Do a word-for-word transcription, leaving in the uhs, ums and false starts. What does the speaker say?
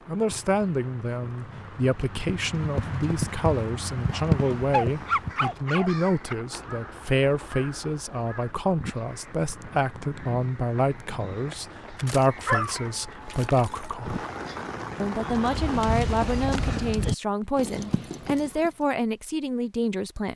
Understanding then the application of these colors in a general way, it may be noticed that fair faces are by contrast best acted on by light colors and dark faces by darker colors. That the much admired laburnum contains a strong poison, and is therefore an exceedingly dangerous plant.